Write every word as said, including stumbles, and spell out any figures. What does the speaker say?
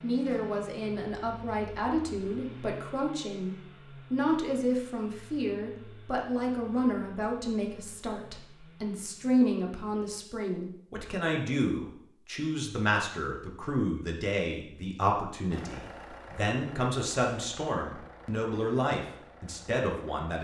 Neither was in an upright attitude, but crouching, not as if from fear, but like a runner about to make a start, and straining upon the spring. What can I do? Choose the master, the crew, the day, the opportunity. Then comes a sudden storm, nobler life, instead of one that